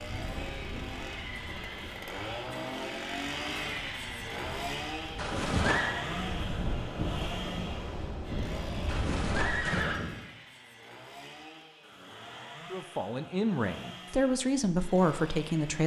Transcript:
Fallen in rain. There was reason before for taking the trailer